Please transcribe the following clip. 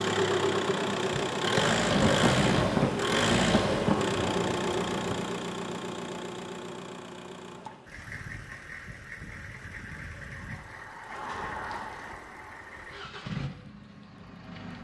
(no speech)